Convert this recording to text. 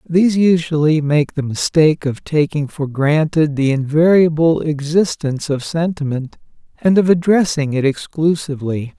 These usually make the mistake of taking for granted the invariable existence of sentiment and of addressing it exclusively.